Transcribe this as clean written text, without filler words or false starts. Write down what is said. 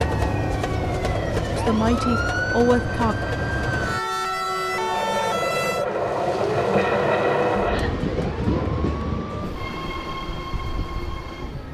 The mighty Owath Cock.